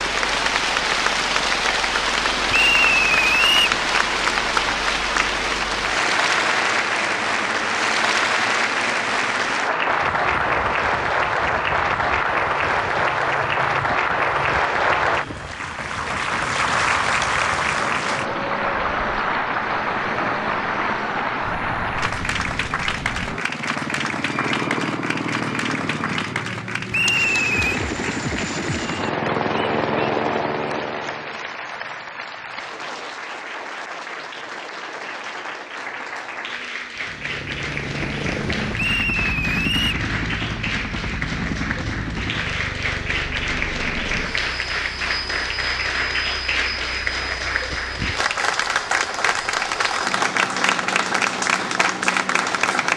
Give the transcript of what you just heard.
(no speech)